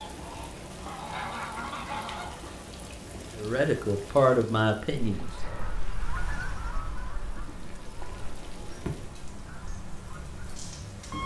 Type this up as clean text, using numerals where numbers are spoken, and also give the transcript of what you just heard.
Theoretical part of my opinions.